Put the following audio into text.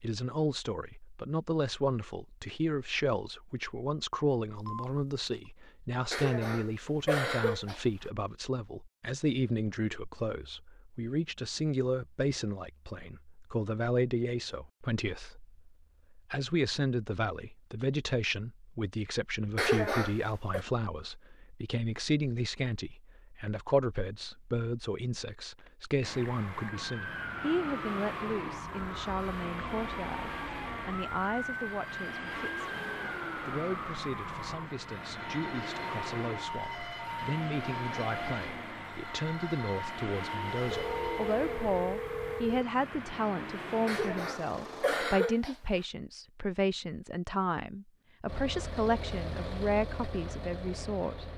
It is an old story, but not the less wonderful, to hear of shells which were once crawling on the bottom of the sea, now standing nearly 14,000 feet above its level. As the evening drew to a close, we reached a singular basin-like plain called the Valle de Yeso. 20th. As we ascended the valley, the vegetation, with the exception of a few pretty alpine flowers, became exceedingly scanty, and of quadrupeds, birds or insects, scarcely one could be seen. He had been let loose in the Charlemagne courtyard, and the eyes of the watchers were fixed on him. The road proceeded for some distance due east across a low swamp, then meeting the dry plain, it turned to the north towards Mendoza. Although poor, he had had the talent to form for himself, by dint of patience, privations, and time, a precious collection of rare copies of every sort.